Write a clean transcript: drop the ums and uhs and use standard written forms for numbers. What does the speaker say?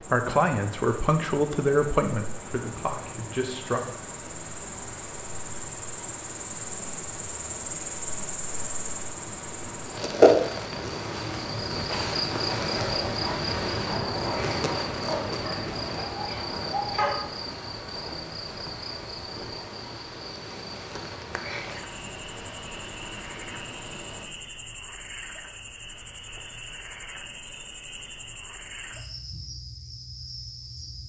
Our clients were punctual to their appointment, for the clock had just struck.